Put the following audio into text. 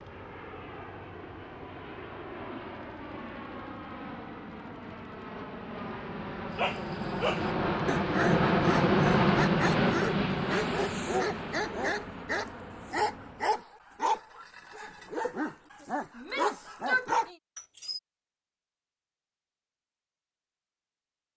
(no speech)